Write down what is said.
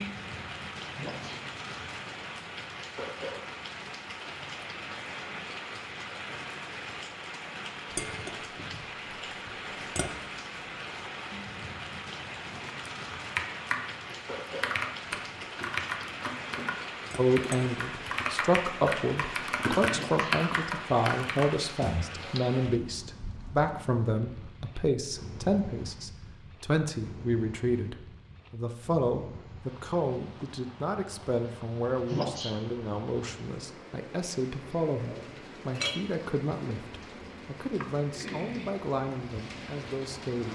Hold angle. Struck upward. Clutch from ankle to thigh, held as fast. Man and beast. Back from them, a pace, 10 paces. 20, we retreated. The funnel, the cone, which did not expand from where we were standing, now motionless. I essayed to follow her. My feet I could not lift. I could advance only by gliding them, as though skating.